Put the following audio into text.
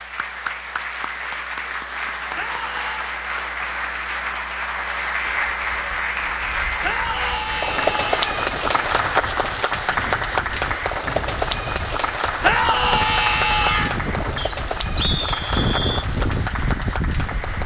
(no speech)